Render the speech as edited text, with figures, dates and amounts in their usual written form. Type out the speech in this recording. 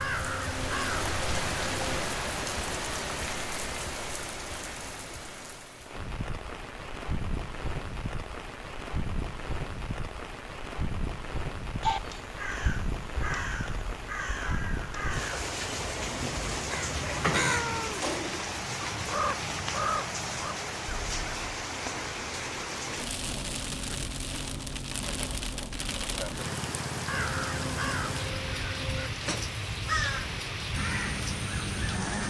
(no speech)